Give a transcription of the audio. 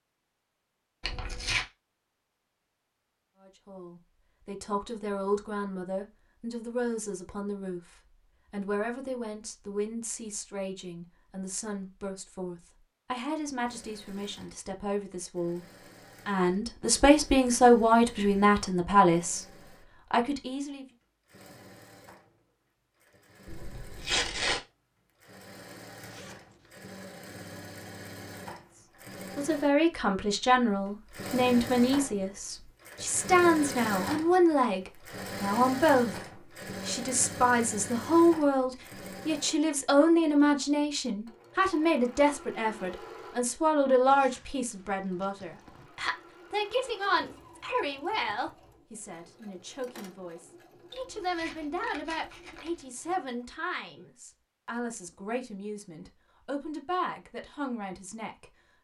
Large hall. They talked of their old grandmother and of the roses upon the roof, and wherever they went the wind ceased raging and the sun burst forth. I had His Majesty's permission to step over this wall, and, the space being so wide between that and the palace, I could easily... was a very accomplished general named Menesius. She stands now on one leg, now on both. She despises the whole world, yet she lives only in imagination. Hatton made a desperate effort and swallowed a large piece of bread and butter. They're getting on very well, he said in a choking voice. Each of them has been down about 87 times. Alice's great amusement opened a bag that hung round his neck